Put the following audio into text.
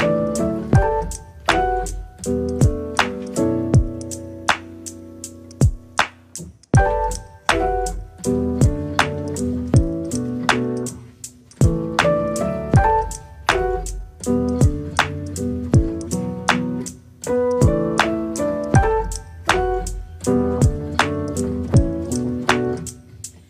(no speech)